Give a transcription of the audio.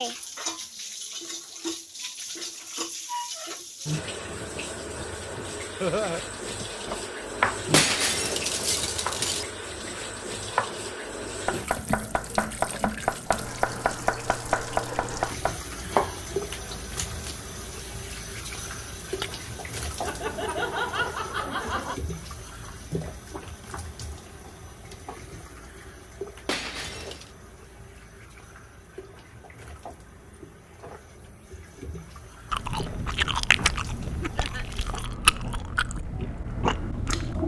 (no speech)